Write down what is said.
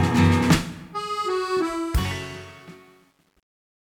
(no speech)